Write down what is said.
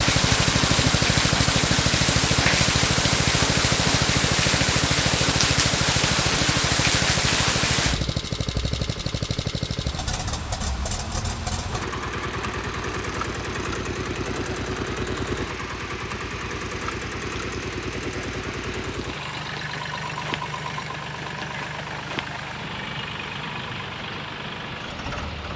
(no speech)